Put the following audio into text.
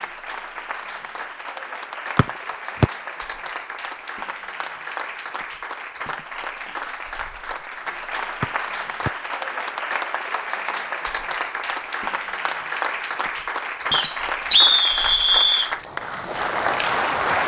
(no speech)